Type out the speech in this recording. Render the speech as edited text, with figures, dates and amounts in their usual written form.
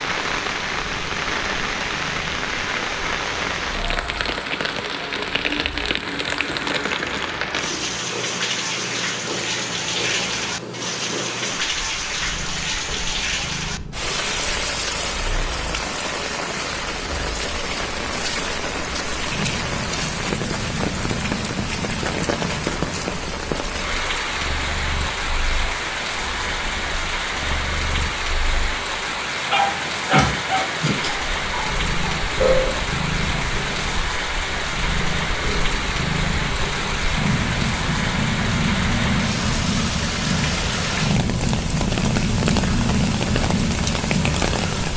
(no speech)